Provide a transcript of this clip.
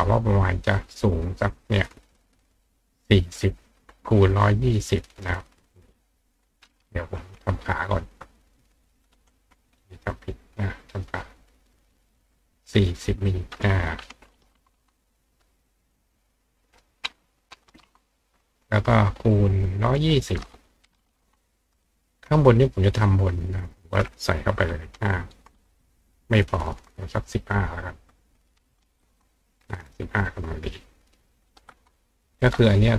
ว่าประมาณจะสูงจากเนี่ย40 คูณ 120นะครับเดี๋ยวผมทำขาก่อนทำผิดนะทำขา40 มิลแล้วก็คูณ 120ข้างบนนี้ผมจะทำบนนะว่าใส่เข้าไปเลยไม่พอสัก15แล้วกัน15กำลังดีก็คืออันนี้